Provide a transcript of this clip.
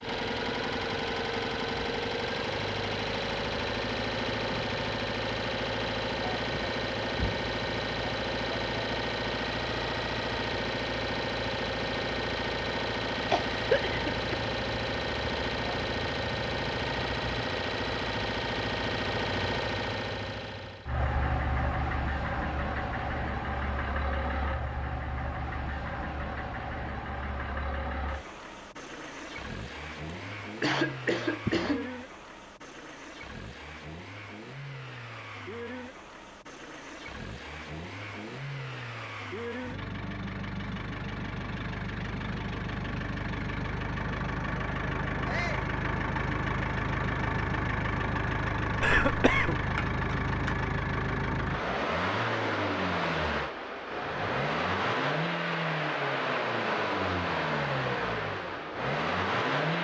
(no speech)